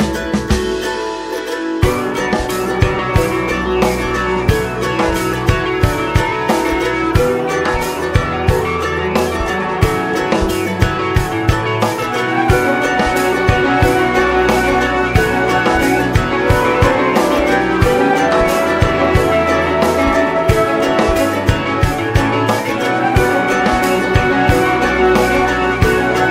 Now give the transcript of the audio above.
(no speech)